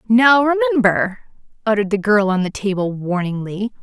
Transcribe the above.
"Now remember," uttered the girl on the table warningly,